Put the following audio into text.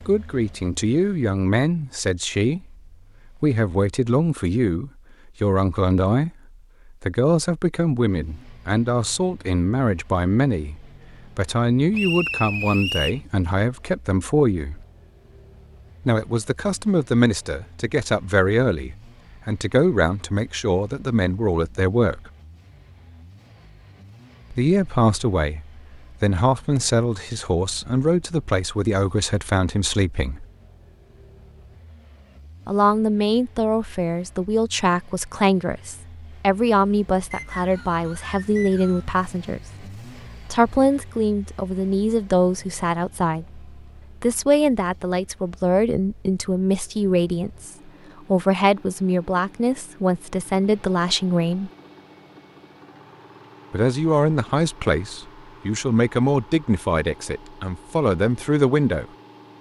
"Good greeting to you, young men," said she. "We have waited long for you, your uncle and I. The girls have become women, and are sought in marriage by many, but I knew you would come one day, and I have kept them for you." Now it was the custom of the minister to get up very early, and to go round to make sure that the men were all at their work. The year passed away. Then Halfman saddled his horse and rode to the place where the ogress had found him sleeping. Along the main thoroughfares the wheel track was clangorous. Every omnibus that clattered by was heavily laden with passengers. Tarpaulins gleamed over the knees of those who sat outside. This way and that the lights were blurred into a misty radiance. Overhead was mere blackness, whence descended the lashing rain. "But as you are in the highest place, you shall make a more dignified exit and follow them through the window."